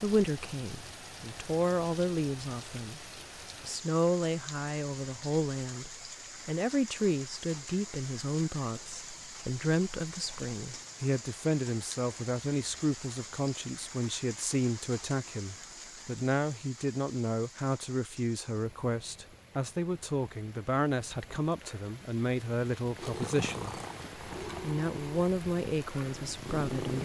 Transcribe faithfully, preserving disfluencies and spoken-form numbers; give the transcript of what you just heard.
The winter came and tore all their leaves off them. Snow lay high over the whole land, and every tree stood deep in his own thoughts and dreamt of the spring. He had defended himself without any scruples of conscience when she had seemed to attack him, but now he did not know how to refuse her request. As they were talking, the Baroness had come up to them and made her little proposition. And not one of my acorns was sprouted under